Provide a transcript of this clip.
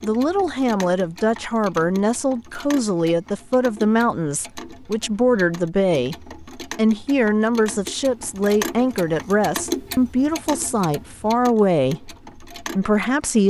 The little hamlet of Dutch Harbor nestled cozily at the foot of the mountains, which bordered the bay, and here numbers of ships lay anchored at rest, a beautiful sight far away, and perhaps even